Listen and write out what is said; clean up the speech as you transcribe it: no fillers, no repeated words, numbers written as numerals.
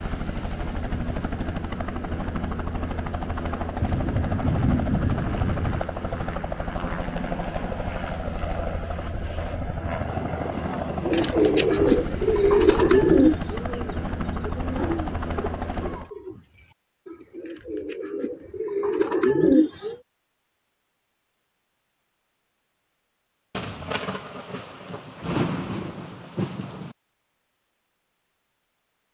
(no speech)